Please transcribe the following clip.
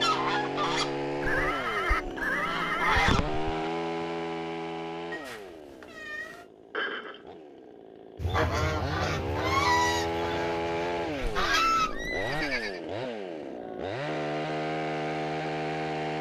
(no speech)